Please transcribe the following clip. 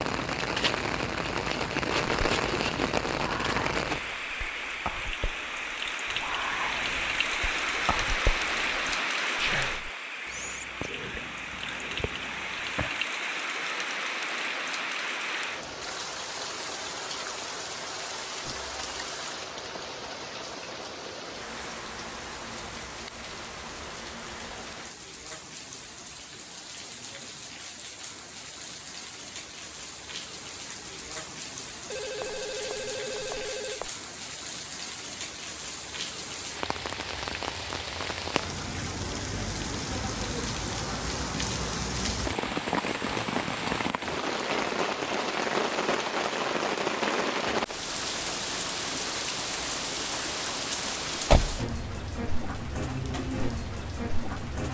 (no speech)